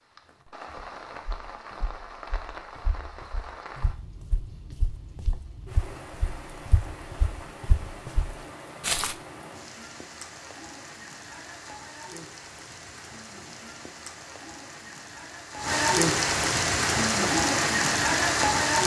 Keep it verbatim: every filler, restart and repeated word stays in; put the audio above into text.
(no speech)